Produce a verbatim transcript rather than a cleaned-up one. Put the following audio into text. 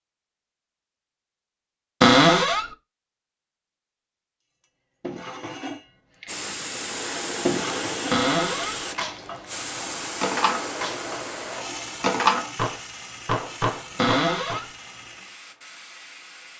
(no speech)